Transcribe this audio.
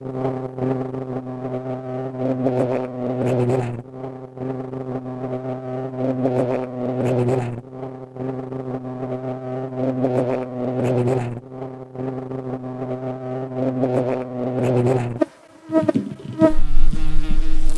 (no speech)